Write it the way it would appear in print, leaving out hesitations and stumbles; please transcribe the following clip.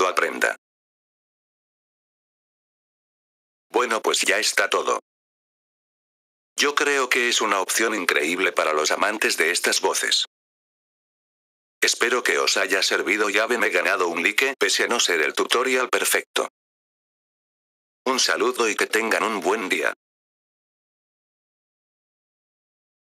lo aprenda. Bueno, pues ya está todo. Yo creo que es una opción increíble para los amantes de estas voces. Espero que os haya servido y haberme ganado un like, pese a no ser el tutorial perfecto. Un saludo y que tengan un buen día.